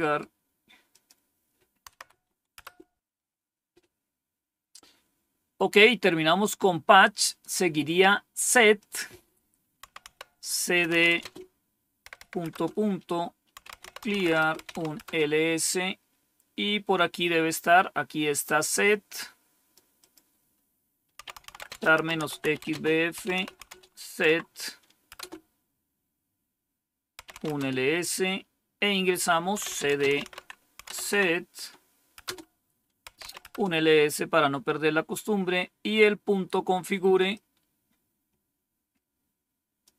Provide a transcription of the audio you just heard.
कर. Ok, terminamos con patch, seguiría set cd punto clear un ls y por aquí debe estar, aquí está set char -xbf set un ls e ingresamos cd set un ls para no perder la costumbre y el punto configure